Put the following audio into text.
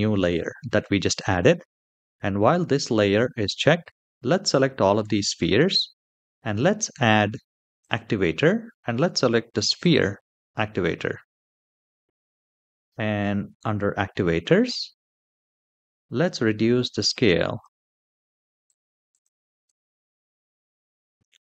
new layer that we just added. And while this layer is checked, let's select all of these spheres and let's add activator and let's select the sphere activator. And under activators, let's reduce the scale.